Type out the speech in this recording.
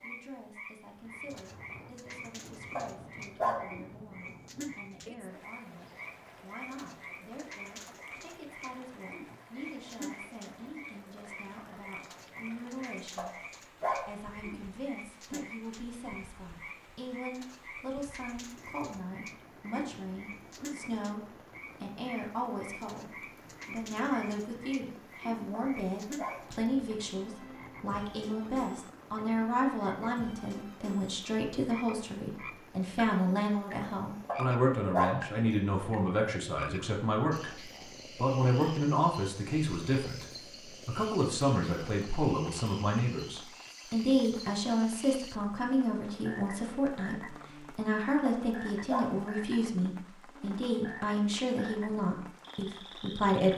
The dress is I consider is a sort of disgrace to the category of woman, and the heir of honor. Why not? Therefore, take its hat as well. Neither shall I say anything just now about remuneration, as I am convinced that you will be satisfied. England, little sun, cold night, much rain, snow, and air always cold. But now I live with you, have warm bed, plenty victuals, like England best. On their arrival at Lymington, they went straight to the hostelry and found a landlord at home. When I worked on a ranch, I needed no form of exercise except my work. But when I worked in an office, the case was different. A couple of summers I played polo with some of my neighbors. Indeed, I shall insist upon coming over to you once a fortnight, and I hardly think the attendant will refuse me. Indeed, I am sure that he will not, replied Edward.